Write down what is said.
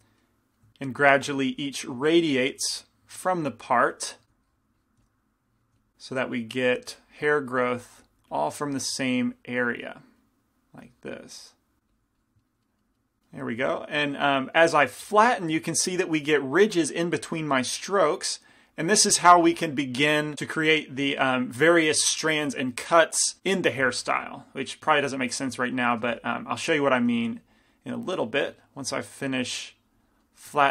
And gradually each radiates from the part so that we get hair growth all from the same area, like this. There we go. And as I flatten, you can see that we get ridges in between my strokes. And this is how we can begin to create the various strands and cuts in the hairstyle, which probably doesn't make sense right now, but I'll show you what I mean in a little bit once I finish flattening